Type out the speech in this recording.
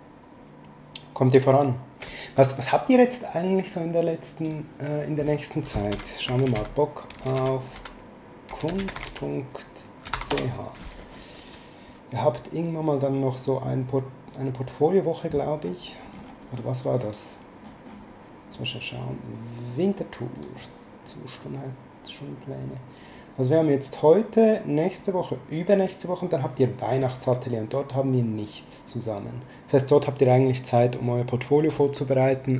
Kommt ihr voran? Was habt ihr jetzt eigentlich so in der nächsten Zeit? Schauen wir mal. Bock auf kunst.ch. Ihr habt irgendwann mal dann noch so eine Portfoliowoche, glaube ich. Oder was war das? So, schauen. Wintertour. Stundenpläne. Also wir haben jetzt heute, nächste Woche, übernächste Woche und dann habt ihr Weihnachtsatelier und dort haben wir nichts zusammen. Das heißt, dort habt ihr eigentlich Zeit, um euer Portfolio vorzubereiten